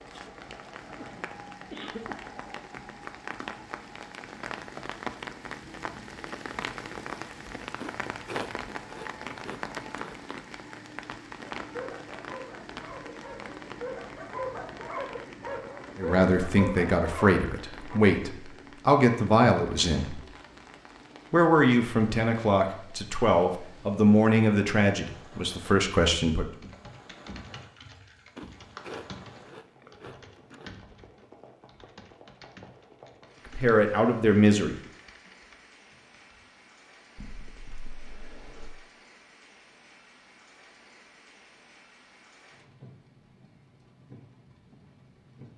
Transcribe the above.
I rather think they got afraid of it. Wait, I'll get the vial it was in. Where were you from 10 o'clock to 12 of the morning of the tragedy? Was the first question put. Parrot out of their misery.